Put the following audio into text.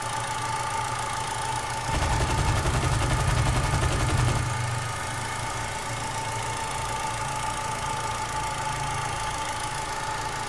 (no speech)